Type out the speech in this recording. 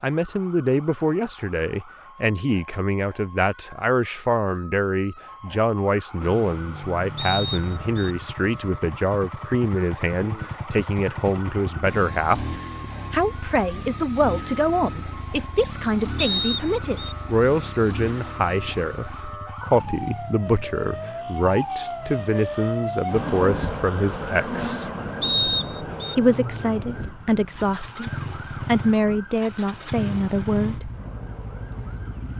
I met him the day before yesterday, and he, coming out of that Irish farm dairy John Wyse Nolan's wife has in Hindley Street with a jar of cream in his hand, taking it home to his better half. How, pray, is the world to go on, if this kind of thing be permitted? Royal Sturgeon High Sheriff, Coffee, the butcher, right to venison of the forest from his ex. He was excited and exhausted, and Mary dared not say another word.